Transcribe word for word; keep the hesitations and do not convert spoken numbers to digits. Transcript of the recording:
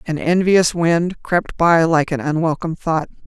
An envious wind crept by like an unwelcome thought.